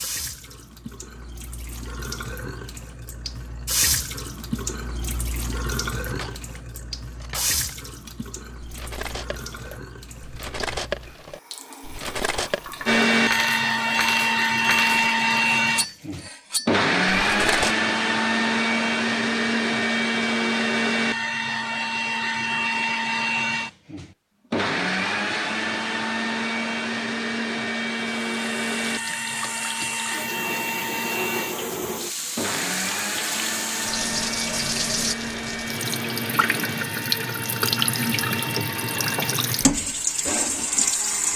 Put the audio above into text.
(no speech)